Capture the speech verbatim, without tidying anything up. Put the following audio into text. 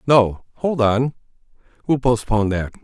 No, hold on! We'll postpone that.